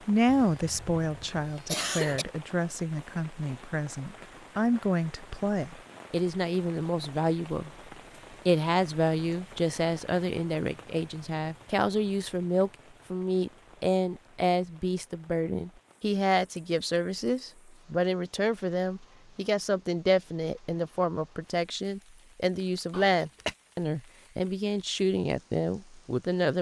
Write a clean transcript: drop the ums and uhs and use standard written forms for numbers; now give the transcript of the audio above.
"Now," the spoiled child declared, addressing the company present, "I'm going to play." It is not even the most valuable. It has value, just as other indirect agents have. Cows are used for milk, for meat, and as beasts of burden. He had to give services, but in return for them, he got something definite in the form of protection and the use of land, and began shooting at them with another